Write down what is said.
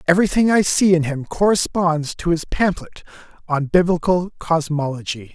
Everything I see in him corresponds to his pamphlet on biblical cosmology.